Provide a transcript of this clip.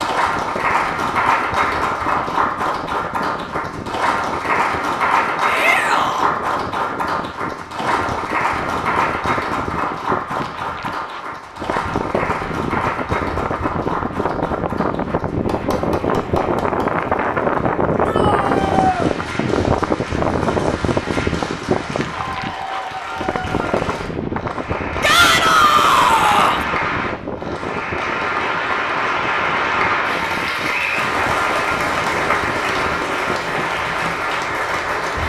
(no speech)